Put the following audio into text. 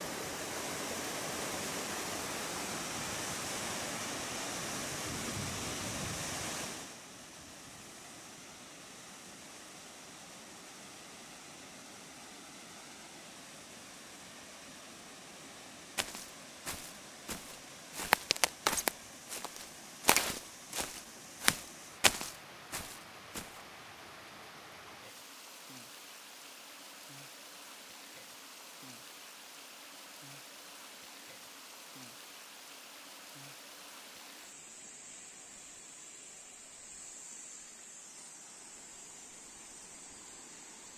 (no speech)